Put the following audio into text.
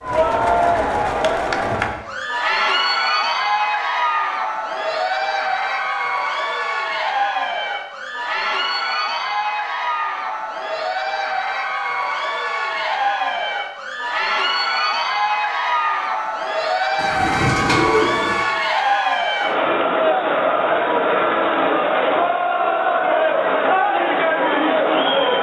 (no speech)